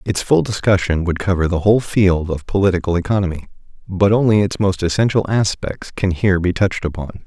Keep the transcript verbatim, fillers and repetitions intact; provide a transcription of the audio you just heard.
Its full discussion would cover the whole field of political economy, but only its most essential aspects can here be touched upon.